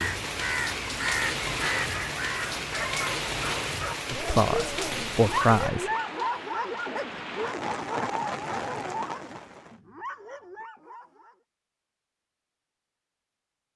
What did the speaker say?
Applause or cries.